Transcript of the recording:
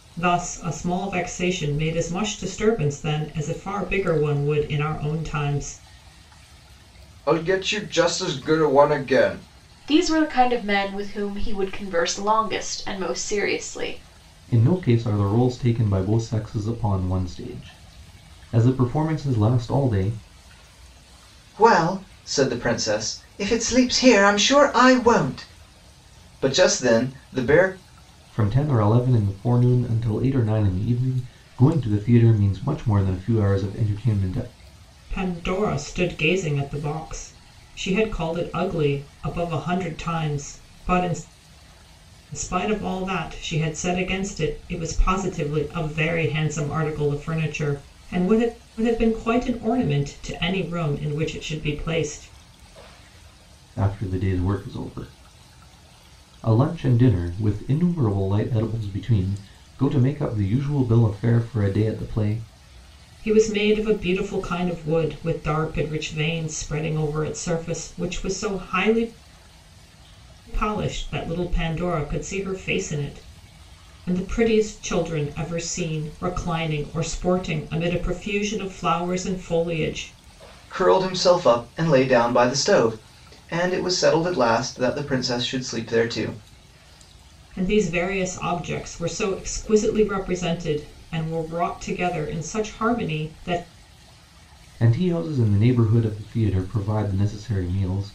Thus, a small vexation made as much disturbance then as a far bigger one would in our own times. I'll get you just as good a one again. These were the kind of men with whom he would converse longest and most seriously. In no case are the roles taken by both sexes upon one stage. As the performances last all day... Well, said the princess, if it sleeps here, I'm sure I won't. But just then, the bear... From 10 or 11 in the forenoon until 8 or 9 in the evening, going to the theater means much more than a few hours of entertainment. Pandora stood gazing at the box. She had called it ugly above 100 times, but in spite of all that she had said against it, it was positively a very handsome article of furniture, and would have been quite an ornament to any room in which it should be placed. After the day's work is over. A lunch and dinner, with innumerable light edibles between, go to make up the usual bill of fare for a day at the play. He was made of a beautiful kind of wood, with dark and rich veins spreading over its surface, which was so highly polished that little Pandora could see her face in it. And the prettiest children ever seen, reclining or sporting amid a profusion of flowers and foliage, curled himself up and lay down by the stove, and it was settled at last that the princess should sleep there too. And these various objects were so exquisitely represented, and were wrought together in such harmony that... And tea houses in the neighborhood of the theater provide the necessary meals,